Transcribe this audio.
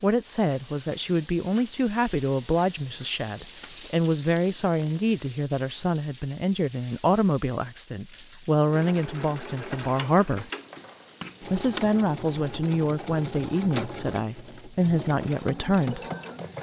What it said was that she would be only too happy to oblige Mrs. Shadd, and was very sorry indeed to hear that her son had been injured in an automobile accident while running into Boston from Bar Harbor. "Mrs. Van Raffles went to New York Wednesday evening," said I, "and has not yet returned."